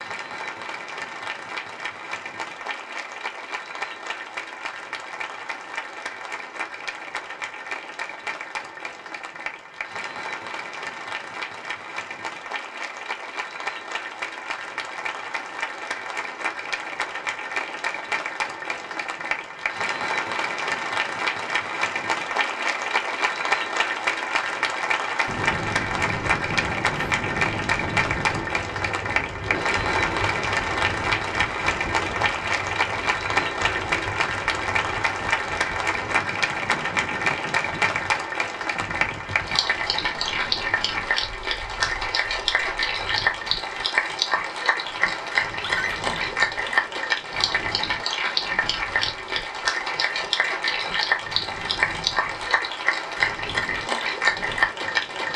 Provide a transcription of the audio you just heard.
(no speech)